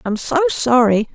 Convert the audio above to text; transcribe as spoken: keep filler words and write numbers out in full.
I'm so sorry.